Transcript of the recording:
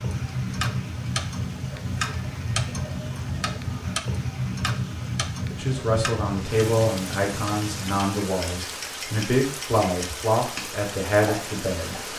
Witches rustled on the table and icons and on the walls, and a big fly flopped at the head of the bed.